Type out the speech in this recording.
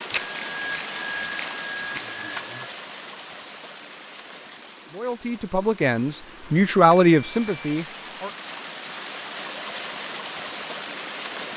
Loyalty to public ends, mutuality of sympathy,